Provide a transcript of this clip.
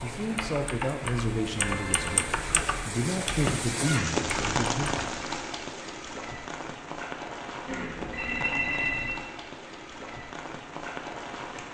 Food itself without reservation into this work. Do not think the demon.